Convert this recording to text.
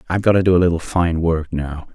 I've got to do a little fine work now.